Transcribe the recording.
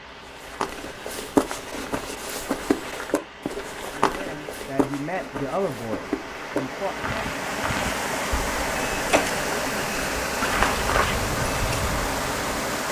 That he met the other boy and fought.